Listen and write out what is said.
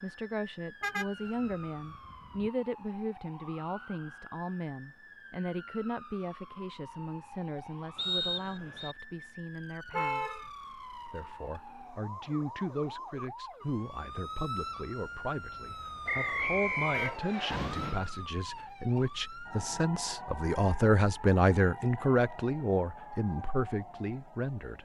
Mr. Groschut, who was a younger man, knew that it behooved him to be all things to all men, and that he could not be efficacious among sinners unless he would allow himself to be seen in their paths. Therefore, are due to those critics who, either publicly or privately, have called my attention to passages in which the sense of the author has been either incorrectly or imperfectly rendered.